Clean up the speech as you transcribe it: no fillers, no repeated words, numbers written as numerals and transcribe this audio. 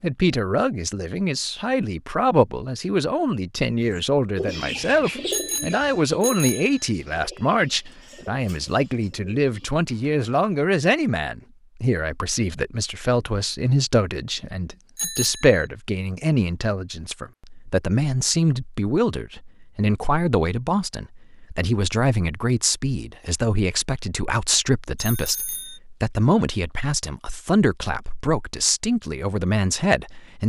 That Peter Rugg is living is highly probable, as he was only 10 years older than myself, and I was only 80 last March. I am as likely to live 20 years longer as any man." Here I perceived that Mr. Felt was in his dotage, and despaired of gaining any intelligence from that. The man seemed bewildered, and inquired the way to Boston, that he was driving at great speed, as though he expected to outstrip the tempest, that the moment he had passed him, a thunderclap broke distinctly over the man's head, and